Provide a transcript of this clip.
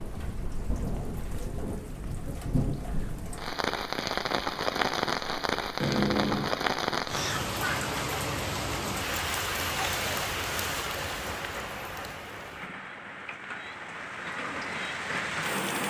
(no speech)